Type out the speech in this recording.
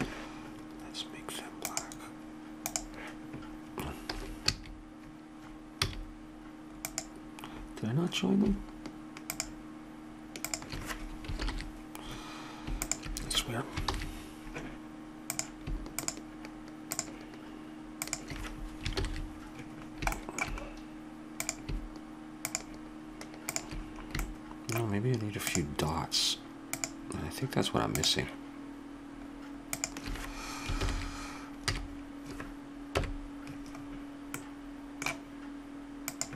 Let's make them black. Did I not join them? That's weird. No, maybe I need a few dots. I think that's what I'm missing.